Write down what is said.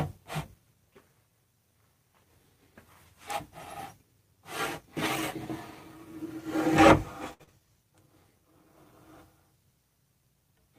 (no speech)